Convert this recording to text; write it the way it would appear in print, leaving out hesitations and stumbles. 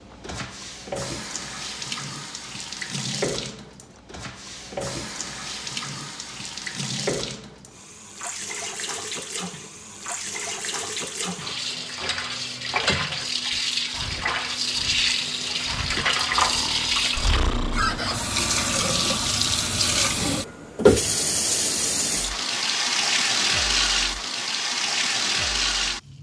(no speech)